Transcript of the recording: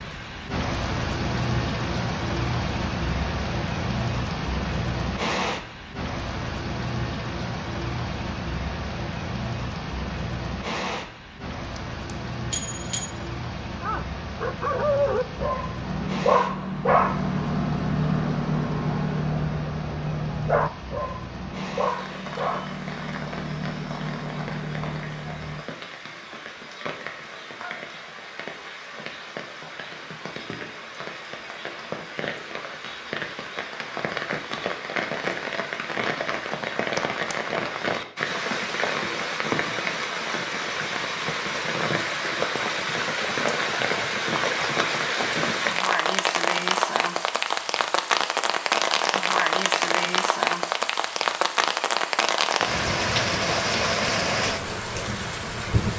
So